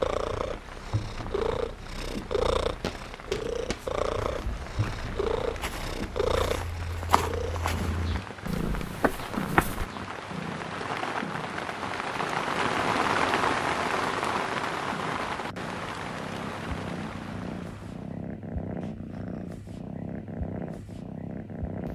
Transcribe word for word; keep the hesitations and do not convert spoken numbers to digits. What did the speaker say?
(no speech)